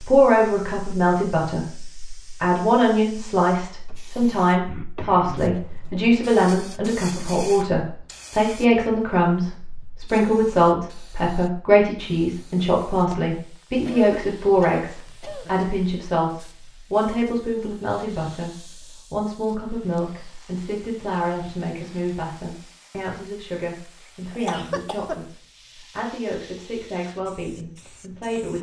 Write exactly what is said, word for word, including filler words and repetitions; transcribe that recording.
Pour over a cup of melted butter. Add one onion sliced, some thyme, parsley, the juice of a lemon and a cup of hot water. Place the eggs on the crumbs, sprinkle with salt, pepper, grated cheese and chopped parsley. Beat the yolks of four eggs. Add a pinch of salt, one tablespoonful of melted butter, one small cup of milk and sifted flour enough to make a smooth batter, three ounces of sugar and three ounces of chocolate. Add the yolks of six eggs well beaten and flavour with